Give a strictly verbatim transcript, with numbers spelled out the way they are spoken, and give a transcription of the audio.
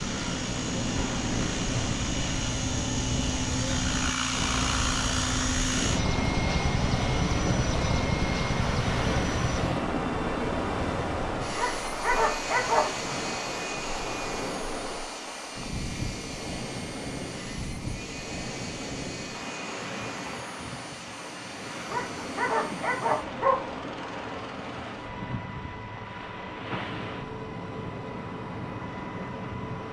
(no speech)